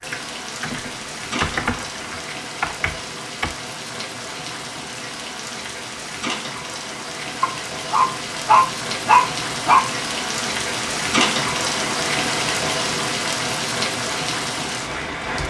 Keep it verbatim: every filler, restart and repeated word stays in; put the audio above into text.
(no speech)